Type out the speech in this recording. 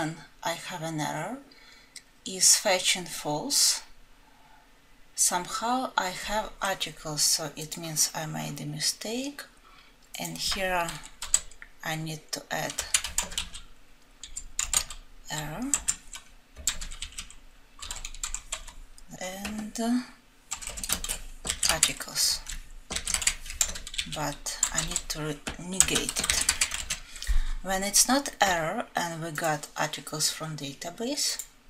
I have an error, is fetching false. Somehow I have articles, so it means I made a mistake, and here I need to add error and articles, but I need to negate it. When it's not error and we got articles from database,